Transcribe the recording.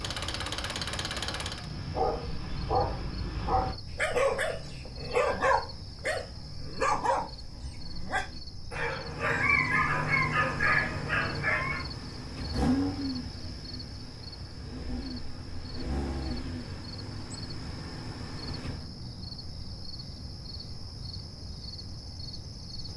(no speech)